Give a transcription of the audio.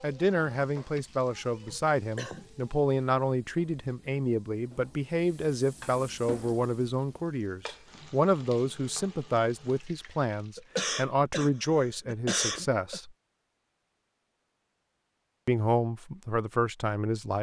At dinner, having placed Balashov beside him, Napoleon not only treated him amiably, but behaved as if Balashov were one of his own courtiers, one of those who sympathized with his plans and ought to rejoice at his success. Being home for the first time in his life,